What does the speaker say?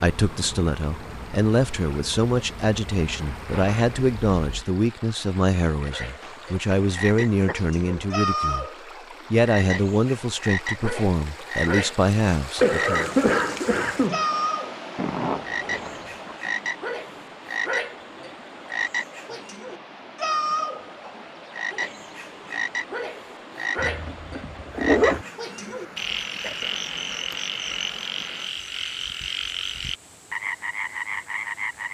I took the stiletto and left her with so much agitation that I had to acknowledge the weakness of my heroism, which I was very near turning into ridicule. Yet I had the wonderful strength to perform, at least by halves, the task.